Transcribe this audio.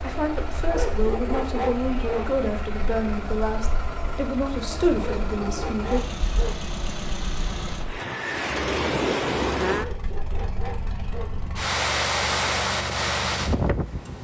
I find that the first will would not have been evil or good after the burning of the last. It would not have stood if it had been disputed.